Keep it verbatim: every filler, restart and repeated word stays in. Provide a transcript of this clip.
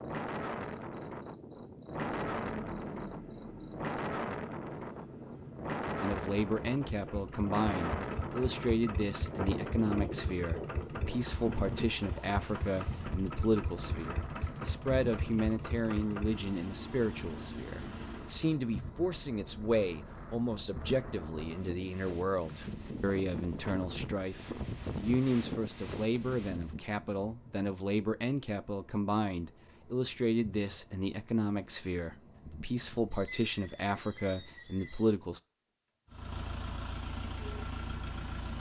And if labor and capital combined illustrated this in the economic sphere, the peaceful partition of Africa in the political sphere, the spread of humanitarian religion in the spiritual sphere, it seemed to be forcing its way almost objectively into the inner world. Area of internal strife, the unions first of labor, then of capital, then of labor and capital combined, illustrated this in the economic sphere, the peaceful partition of Africa in the political sphere.